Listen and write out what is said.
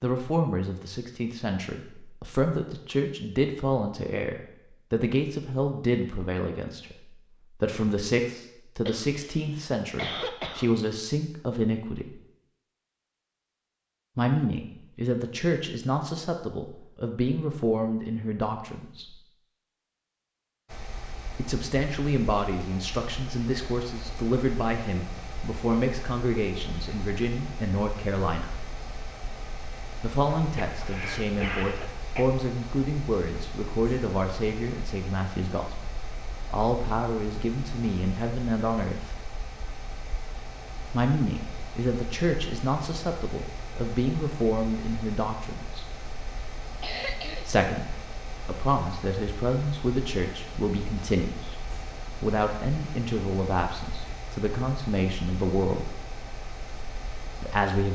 The reformers of the 16th century affirmed that the Church did fall into error, that the gates of hell did prevail against her, that from the 6th to the 16th century she was a sink of iniquity. My meaning is that the Church is not susceptible of being reformed in her doctrines. It substantially embodies the instructions and discourses delivered by him before mixed congregations in Virginia and North Carolina. The following text of the same import forms the concluding words recorded of our Savior in St. Matthew's Gospel. All power is given to me in heaven and on earth. My meaning is that the Church is not susceptible of being reformed in her doctrines. Second, a promise that his presence with the Church will be continuous, without any interval of absence, to the consummation of the world. As we have